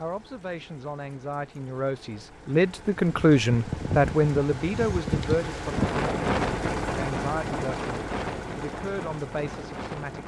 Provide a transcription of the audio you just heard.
Our observations on anxiety neuroses led to the conclusion that when the libido was diverted from anxiety it occurred on the basis of somatic